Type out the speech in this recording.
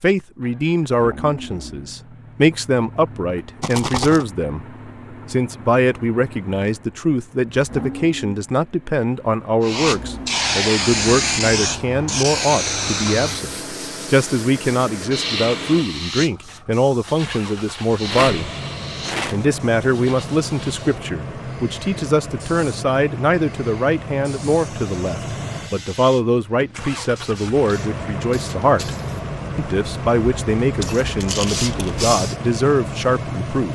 Faith redeems our consciences, makes them upright, and preserves them, since by it we recognize the truth that justification does not depend on our works, although good works neither can nor ought to be absent, just as we cannot exist without food and drink and all the functions of this mortal body. In this matter we must listen to Scripture, which teaches us to turn aside neither to the right hand nor to the left, but to follow those right precepts of the Lord which rejoice the heart. By which they make aggressions on the people of God deserve sharp reproof.